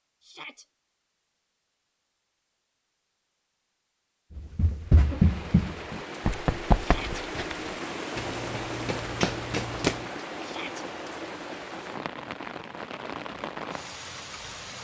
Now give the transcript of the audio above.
Shit!